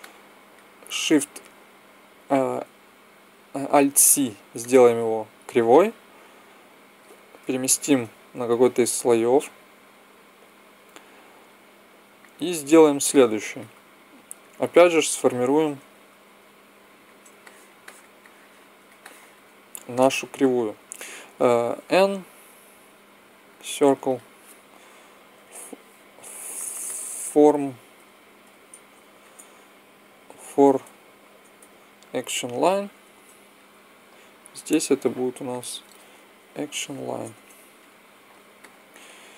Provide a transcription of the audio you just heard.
Alt-C, сделаем его кривой. Переместим на какой-то из слоев. И сделаем следующее. Опять же сформируем нашу кривую. N circle form for action line. Здесь это будет у нас action line.